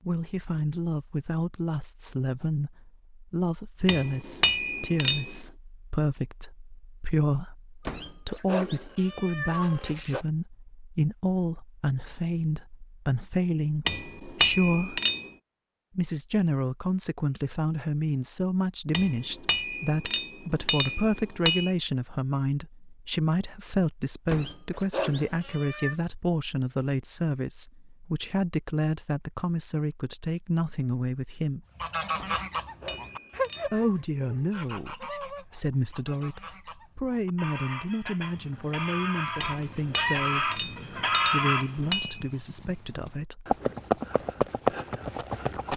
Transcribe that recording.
Will he find love without lust's leaven? Love fearless, tearless, perfect, pure, to all with equal bounty given, in all unfeigned, unfailing, sure. Mrs. General consequently found her means so much diminished that, but for the perfect regulation of her mind, she might have felt disposed to question the accuracy of that portion of the late service which had declared that the commissary could take nothing away with him. "Oh dear, no," said Mr. Dorrit. "Pray, madam, do not imagine for a moment that I think so." He really blushed to be suspected of it.